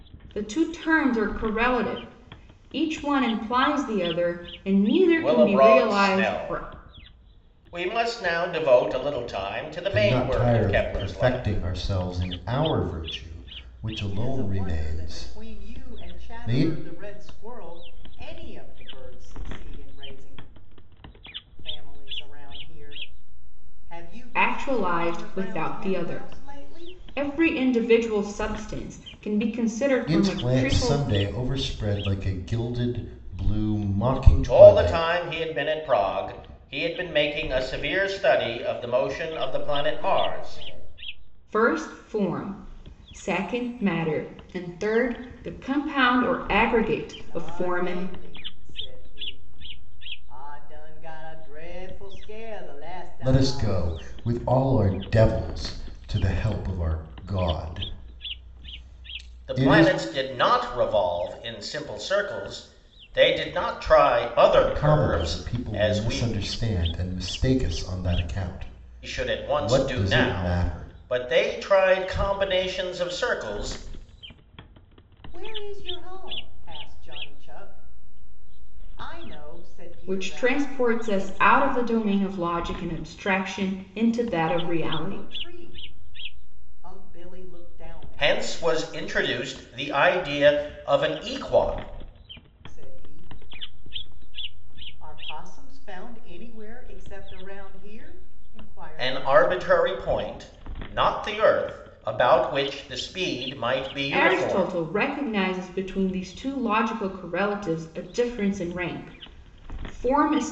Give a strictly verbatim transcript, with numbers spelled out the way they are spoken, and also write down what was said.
The two terms are correlative. Each one implies the other, and neither can be realized for... We must now devote a little time to the main work of Kepler's life. Perfecting ourselves in our virtue, which alone remains. Between you and Chatterer the red squirrel, any of the birds succeed in raising families around here. Have you actualized without the other? Every individual substance can be considered from its glance someday overspread like a gilded blue mocking twilight. All the time he had been in Prague, he had been making a severe study of the motion of the planet Mars. First, form. Second, matter. And third, the compound or aggregate of form and... Let us go, with all our devils, to the help of our God. The planets did not revolve in simple circles. They did not try other curves, people as we misunderstand and mistake us on that account. We should at once what do does now. It matter? But they tried combinations of circles. Where is your home? Asked Johnny Chuck. I know, said Peter. Which transports us out of the domain of logic and abstraction into that of reality. Unc Billy looked down. Hence was introduced the idea of an equon. Found anywhere except around here? Inquired an arbitrary point, not the Earth, about which the speed might be uniform. Aristotle recognizes between these two logical correlatives a difference in rank. Form is